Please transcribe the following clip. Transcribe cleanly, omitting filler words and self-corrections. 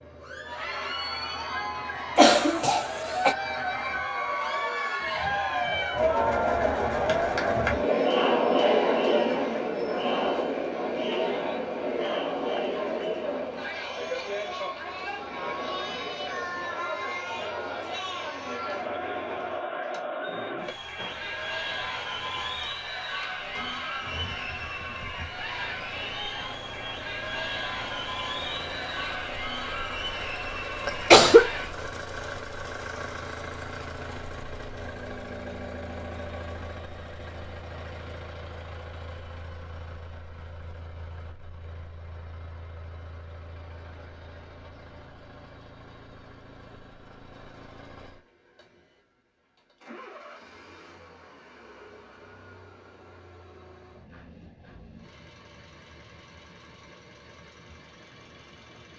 (no speech)